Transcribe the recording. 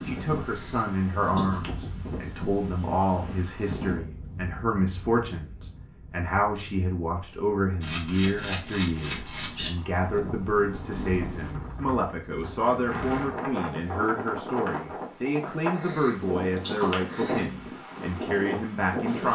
She took her son in her arms, and told them all his history and her misfortunes, and how she had watched over him year after year, and gathered the birds to save him. Malefico saw their former queen and heard her story. They acclaimed the bird boy as their rightful king, and carried him back in triumph